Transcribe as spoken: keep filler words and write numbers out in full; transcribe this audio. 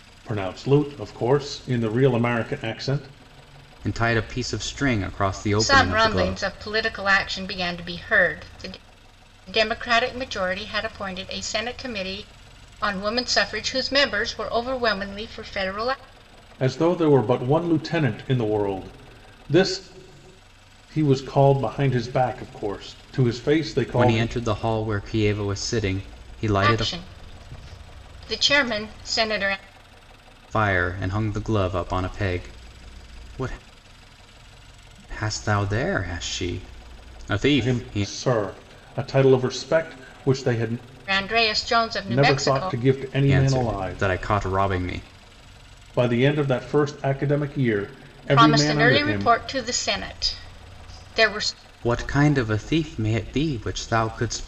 Pronounced loot, of course, in the real American accent. And tied a piece of string across the opening Some of the rumblings glove. of political action began to be heard. The Democratic majority had appointed a Senate committee on woman suffrage whose members were overwhelmingly for federal action. As though there were but one lieutenant in the world. This, he was called behind his back, of course. To his face they called... When he entered the hall where Kieva was sitting, he lighted action. a... The chairman, Senator... fire and hung the glove up on a peg. What hast thou there? asked she. A thief, him, he... Sir, a title of respect which they had Andreas Jones of New never Mexico. thought to give to any man alive. That I caught robbing me. By the end of that first academic year, every promised man an early him, report to the Senate. There were... What kind of a thief may it be which thou couldst